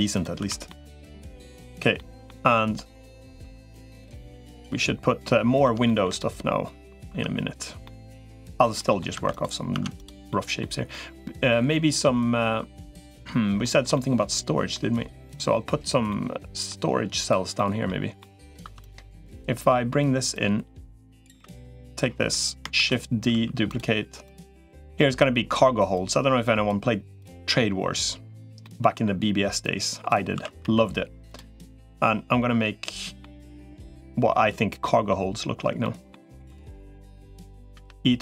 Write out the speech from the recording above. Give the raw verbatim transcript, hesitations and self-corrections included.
decent at least. Okay, and we should put uh, more window stuff now in a minute. I'll still just work off some rough shapes here. Uh, maybe some, uh, hmm, we said something about storage, didn't we? So I'll put some storage cells down here maybe. If I bring this in, take this, Shift D, duplicate. Here's gonna be cargo holds. I don't know if anyone played Trade Wars back in the B B S days. I did, loved it. And I'm gonna make what I think cargo holds look like now. E